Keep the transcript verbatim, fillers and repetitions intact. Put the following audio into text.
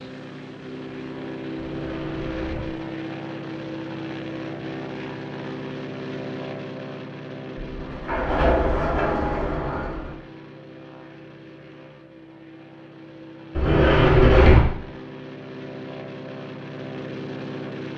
(no speech)